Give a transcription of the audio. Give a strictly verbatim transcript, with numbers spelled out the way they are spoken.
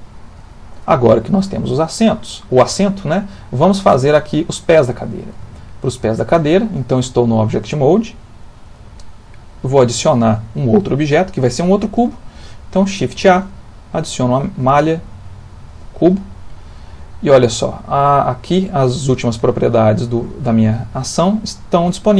Agora que nós temos os assentos, o assento, né, vamos fazer aqui os pés da cadeira. Para os pés da cadeira, então estou no Object Mode, vou adicionar um outro objeto, que vai ser um outro cubo. Então Shift A, adiciono uma malha, cubo, e olha só, a, aqui as últimas propriedades do, da minha ação estão disponíveis.